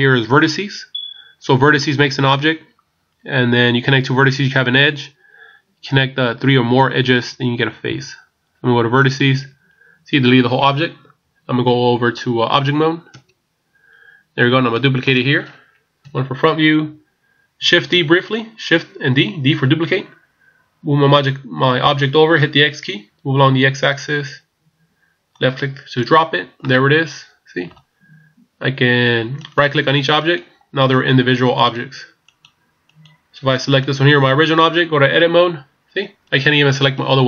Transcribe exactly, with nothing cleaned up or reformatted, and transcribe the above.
here is vertices. So vertices makes an object, and then you connect two vertices, you have an edge. Connect the three or more edges, then you get a face. I'm going to go to vertices, see, delete the whole object. I'm going to go over to uh, object mode. There we go, and I'm going to duplicate it here. One for front view, Shift D briefly, Shift and D, D for duplicate. Move my object, my object over, hit the X key, move along the X axis, left click to drop it. There it is. See? I can right click on each object. Now they're individual objects. So if I select this one here, my original object, go to edit mode. See? I can't even select my other one.